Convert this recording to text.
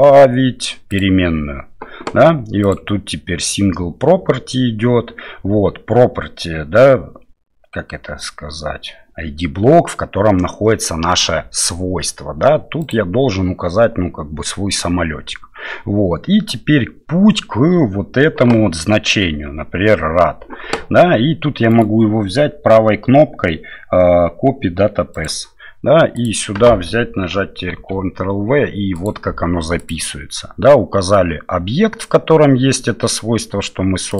добавить переменную. Да? И вот тут теперь single property идет. Вот property, да, как это сказать, ID-блок, в котором находится наше свойство. Да? Тут я должен указать, ну, как бы свой самолетик. Вот. И теперь путь к вот этому вот значению, например, rad. Да? И тут я могу его взять правой кнопкой copy data path. Да, и сюда взять, нажать Ctrl-V, и вот как оно записывается. Да, указали объект, в котором есть это свойство, что мы создали.